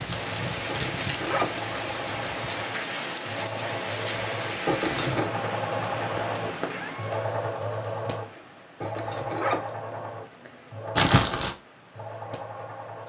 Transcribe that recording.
(no speech)